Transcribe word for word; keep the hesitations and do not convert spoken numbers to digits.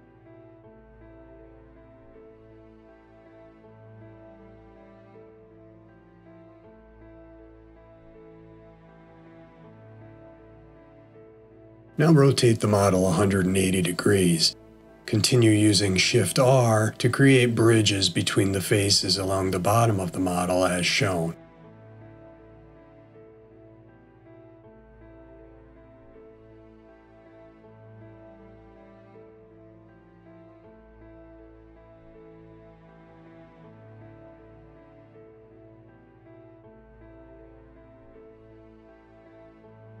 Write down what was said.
Now rotate the model one hundred eighty degrees. Continue using Shift R to create bridges between the faces along the bottom of the model as shown.